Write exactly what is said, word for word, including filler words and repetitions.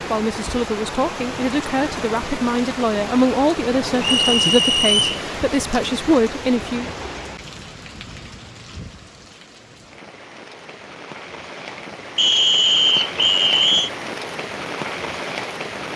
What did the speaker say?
While Missus Tulliver was talking, it had occurred to the rapid-minded lawyer, among all the other circumstances of the case, that this purchase would, in a few...